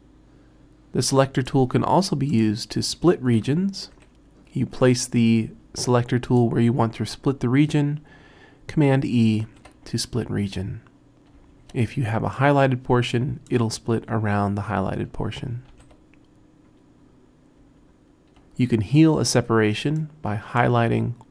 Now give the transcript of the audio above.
The selector tool can also be used to split regions. You place the selector tool where you want to split the region, Command E to split region. If you have a highlighted portion, it'll split around the highlighted portion. You can heal a separation by highlighting